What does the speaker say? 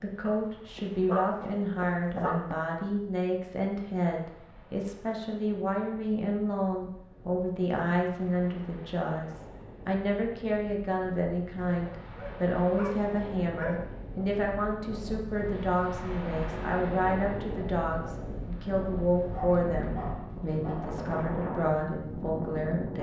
The coat should be rough and hard on body, legs, and head, especially wiry and long over the eyes and under the jaws. I never carry a gun of any kind, but always have a hammer, and if I want to succor the dogs in the race, I will ride up to the dogs and kill the wolf for them. May be discovered abroad in full glare of day.